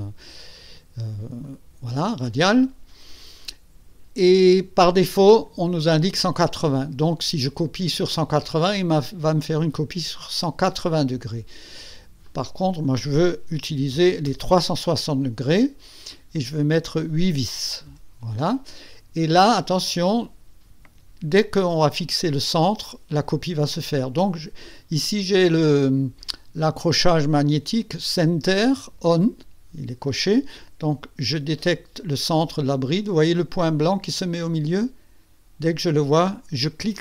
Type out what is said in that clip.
radial. Et par défaut, on nous indique 180. Donc si je copie sur 180, il va me faire une copie sur 180 degrés. Par contre, moi je veux utiliser les 360 degrés et je vais mettre 8 vis. Voilà. Et là, attention, dès qu'on va fixer le centre, la copie va se faire. Donc ici j'ai l'accrochage magnétique Center On. Il est coché, donc je détecte le centre de la bride. Vous voyez le point blanc qui se met au milieu? Dès que je le vois, je clique